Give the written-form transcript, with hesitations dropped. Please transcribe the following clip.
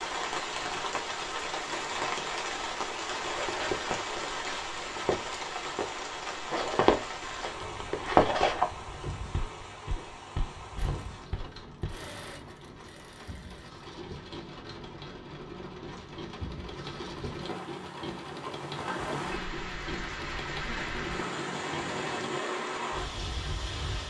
(no speech)